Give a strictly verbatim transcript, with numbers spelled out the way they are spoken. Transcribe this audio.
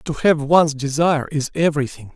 To have one's desire is everything.